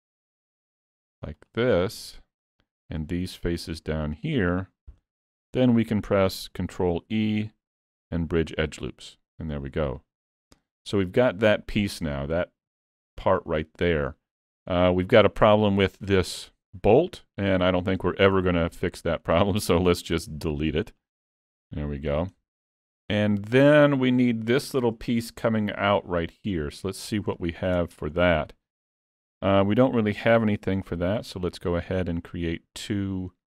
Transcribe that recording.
like this, and these faces down here, then we can press Control E and bridge edge loops. And there we go. So we've got that piece now, that part right there. We've got a problem with this bolt, and I don't think we're ever going to fix that problem, so let's just delete it. There we go. And then we need this little piece coming out right here. So let's see what we have for that. We don't really have anything for that, so let's go ahead and create two